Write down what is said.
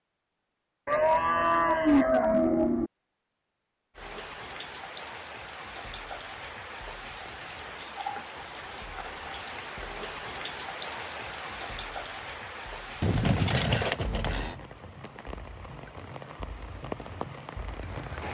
(no speech)